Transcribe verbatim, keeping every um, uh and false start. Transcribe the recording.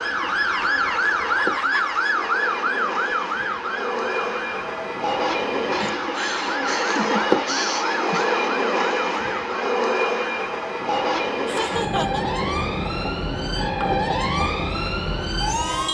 (no speech)